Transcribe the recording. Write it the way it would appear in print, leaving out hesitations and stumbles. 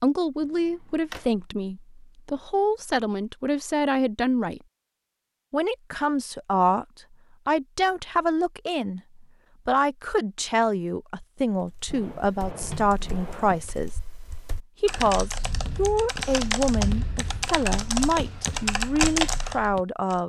Uncle Woodley would have thanked me. The whole settlement would have said I had done right. When it comes to art, I don't have a look in, but I could tell you a thing or two about starting prices. He paused. You're a woman a fella might be really proud of.